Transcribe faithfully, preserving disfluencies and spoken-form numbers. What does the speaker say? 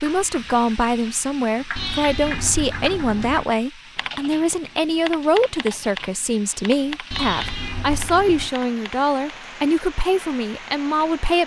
We must have gone by them somewhere, for I don't see anyone that way. And there isn't any other road to the circus, seems to me. Have. I saw you showing your dollar, and you could pay for me, and Ma would pay it